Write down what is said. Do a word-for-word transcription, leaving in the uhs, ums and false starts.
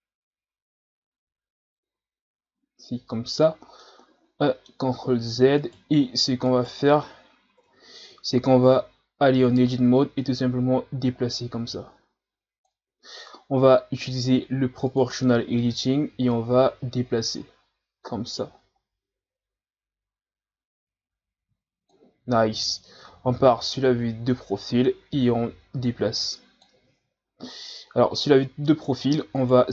C'est comme ça. Euh, contrôle Z. Et ce qu'on va faire, c'est qu'on va aller en Edit Mode et tout simplement déplacer comme ça. On va utiliser le Proportional Editing et on va déplacer comme ça. Nice. On part sur la vue de profil et on déplace. Alors sur la vue de profil, on va